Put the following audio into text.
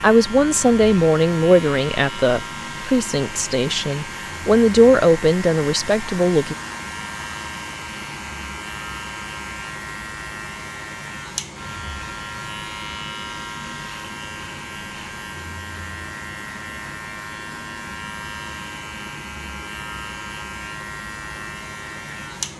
I was one Sunday morning loitering at the precinct station when the door opened and a respectable-looking